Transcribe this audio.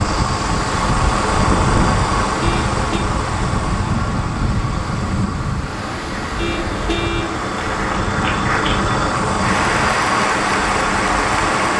(no speech)